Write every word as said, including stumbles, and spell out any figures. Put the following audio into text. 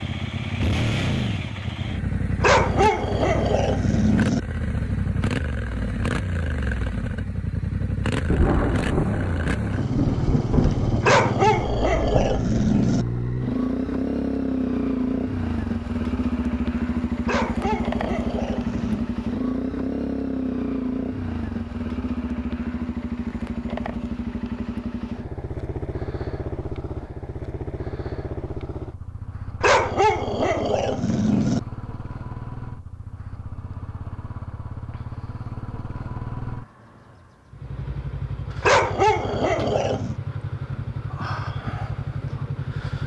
(no speech)